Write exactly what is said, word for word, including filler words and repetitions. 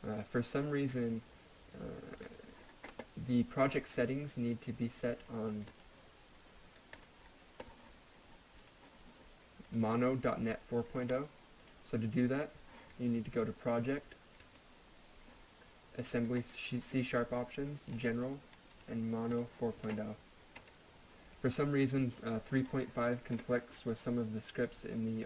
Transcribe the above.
Uh, for some reason, uh, the project settings need to be set on mono dot net four point oh. So to do that, you need to go to Project, Assembly C Sharp Options, General, and Mono four point oh. For some reason, uh, three point five conflicts with some of the scripts in the